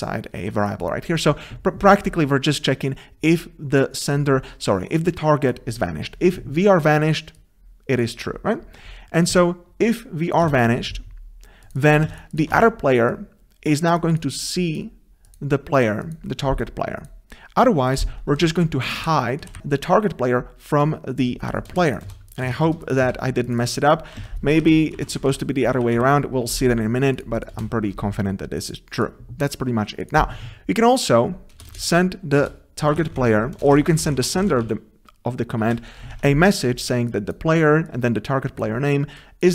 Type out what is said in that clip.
a variable right here. So practically we're just checking if the target is vanished. If VR vanished, it is true, right? And so if VR vanished, then the other player is now going to see the target player. Otherwise, we're just going to hide the target player from the other player. And I hope that I didn't mess it up. Maybe it's supposed to be the other way around. We'll see that in a minute, but I'm pretty confident that this is true. That's pretty much it. Now, you can also send the target player, or you can send the sender of the command a message saying that the player and then the target player name is